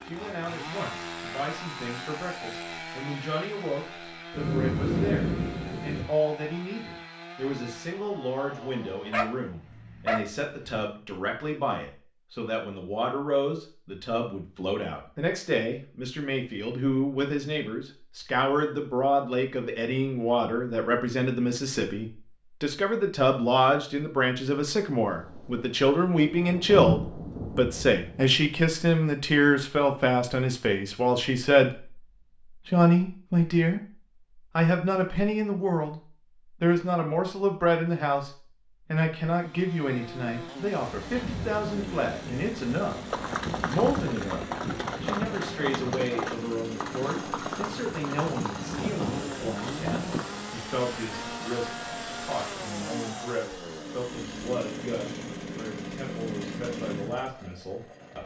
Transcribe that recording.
She went out at once to buy some things for breakfast, and when Johnny awoke, the bread was there, and all that he needed. There was a single large window in the room, and they set the tub directly by it, so that when the water rose, the tub would float out. The next day, Mr. Mayfield, who, with his neighbors, scoured the broad lake of eddying water that represented the Mississippi, discovered the tub lodged in the branches of a sycamore, with the children weeping and chilled, but safe. As she kissed him, the tears fell fast on his face, while she said, "Johnny, my dear, I have not a penny in the world. There is not a morsel of bread in the house, and I cannot give you any tonight. They offer 50,000 flat, and it's enough. More than enough. She never strays away of her own accord, and certainly no one would steal into the blind castle." He felt his wrist caught in an iron grip, felt the blood gush where his temple was cut by the last missile.